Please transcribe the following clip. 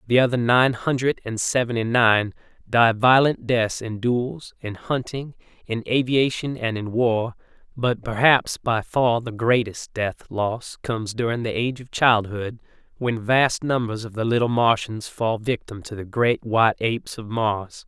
The other 979 die violent deaths in duels, in hunting, in aviation, and in war, but perhaps by far the greatest death loss comes during the age of childhood, when vast numbers of the little Martians fall victim to the great white apes of Mars.